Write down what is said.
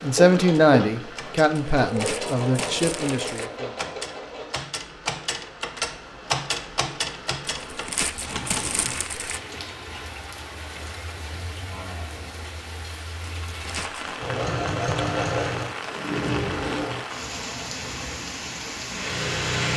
In 1790, Captain Patten of the ship industry